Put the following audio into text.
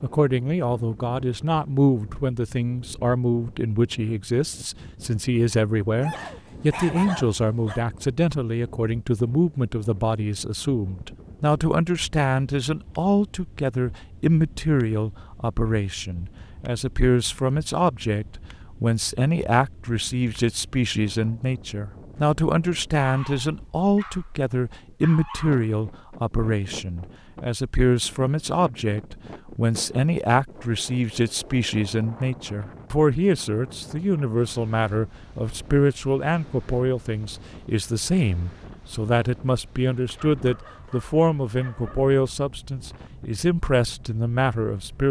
Accordingly, although God is not moved when the things are moved in which he exists, since he is everywhere, yet the angels are moved accidentally according to the movement of the bodies assumed. Now, to understand is an altogether immaterial operation, as appears from its object, whence any act receives its species and nature. Now, to understand is an altogether immaterial operation, as appears from its object, whence any act receives its species and nature. For he asserts the universal matter of spiritual and corporeal things is the same, so that it must be understood that the form of incorporeal substance is impressed in the matter of spiritual